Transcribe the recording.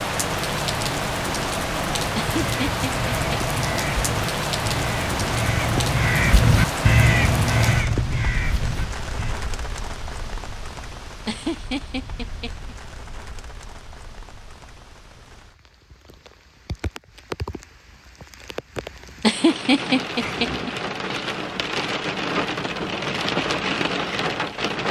(no speech)